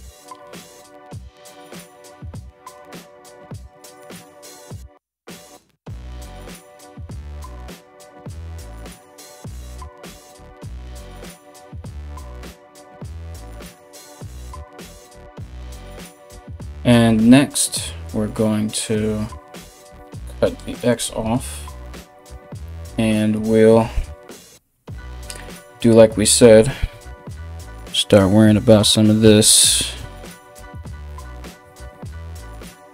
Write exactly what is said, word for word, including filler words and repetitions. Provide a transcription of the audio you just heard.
And next, we're going to cut the X off, and we'll do like we said, start worrying about some of this